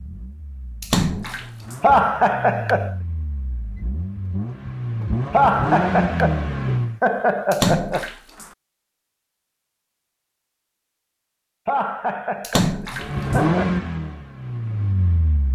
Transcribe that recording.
(no speech)